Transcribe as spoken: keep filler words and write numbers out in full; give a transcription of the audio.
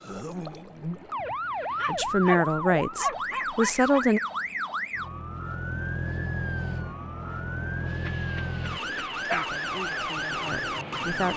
for marital rights was settled in without